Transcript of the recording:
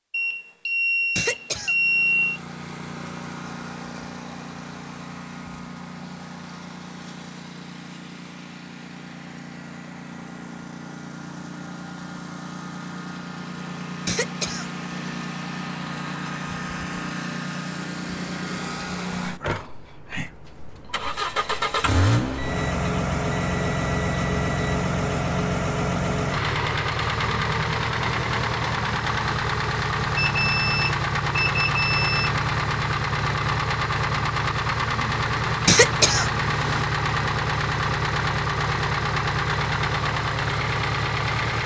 (no speech)